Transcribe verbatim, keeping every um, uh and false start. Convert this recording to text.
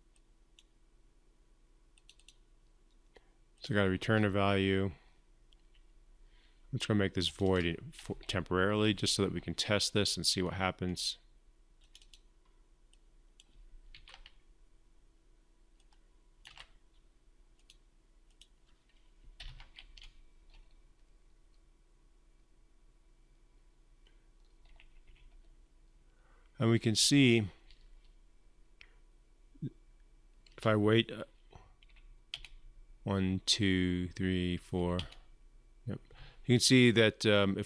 So I got to return a value. I'm just going to make this void temporarily just so that we can test this and see what happens. And we can see if I wait one, two, three, four. Yep. You can see that um, if